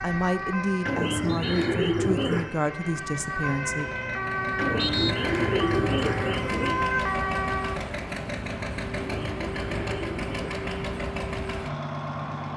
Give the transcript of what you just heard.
I might indeed ask Margaret for the truth in regard to these disappearances.